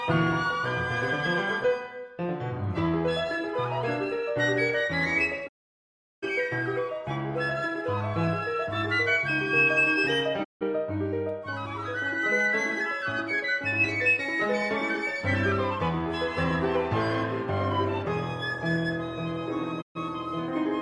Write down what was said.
(no speech)